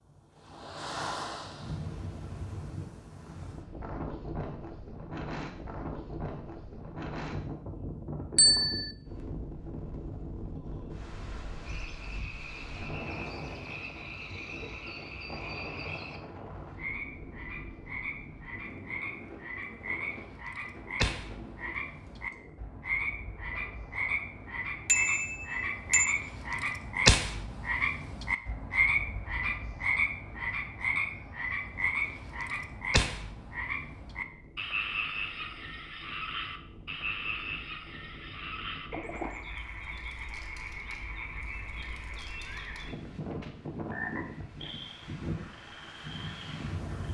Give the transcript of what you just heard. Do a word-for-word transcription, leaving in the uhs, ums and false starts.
(no speech)